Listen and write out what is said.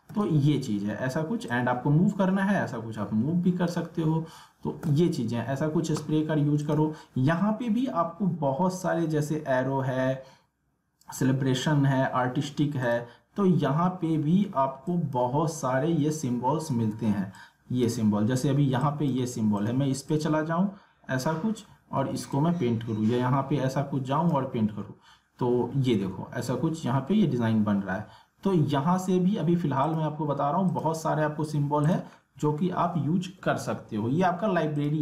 तो ये चीज़ है, ऐसा कुछ। एंड आपको मूव करना है, ऐसा कुछ आप मूव भी कर सकते हो। तो ये चीज़ें, ऐसा कुछ स्प्रे का यूज करो। यहाँ पे भी आपको बहुत सारे, जैसे एरो है, सेलिब्रेशन है, आर्टिस्टिक है, तो यहाँ पे भी आपको बहुत सारे ये सिंबल्स मिलते हैं। ये सिंबल, जैसे अभी यहाँ पे ये सिंबल है, मैं इस पे चला जाऊँ ऐसा कुछ और इसको मैं पेंट करूँ, या यहाँ पे ऐसा कुछ जाऊँ और पेंट करूँ, तो ये देखो ऐसा कुछ यहाँ पे ये डिज़ाइन बन रहा है। तो यहाँ से भी अभी फ़िलहाल मैं आपको बता रहा हूँ बहुत सारे आपको सिंबल है जो कि आप यूज कर सकते हो। ये आपका लाइब्रेरी